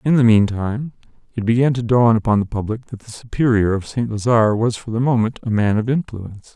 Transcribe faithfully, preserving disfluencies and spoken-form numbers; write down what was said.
In the meantime, it began to dawn upon the public that the superior of Saint Lazare was for the moment a man of influence.